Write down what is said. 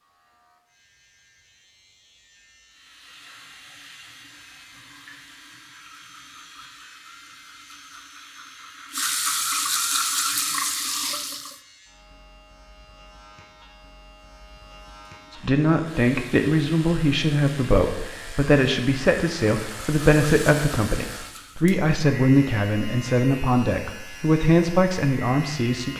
Did not think it reasonable he should have the boat, but that it should be set to sail for the benefit of the company. 3 I said were in the cabin, and 7 upon deck, who with handspikes and the arms seized